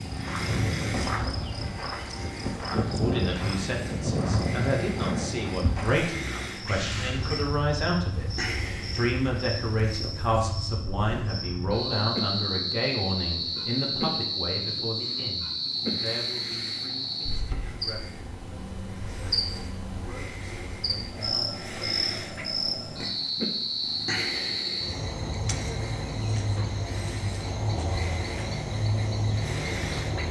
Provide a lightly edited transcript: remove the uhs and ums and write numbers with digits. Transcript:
Put in a few sentences, and I did not see what great questioning could arise out of it. Dreamer-decorated casks of wine had been rolled out under a gay awning in the public way before the inn. There will be 3 instant revenue.